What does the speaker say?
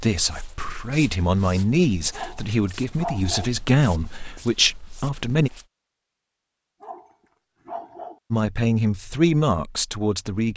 this I prayed him on my knees that he would give me the use of his gown, which, after many my paying him 3 marks towards the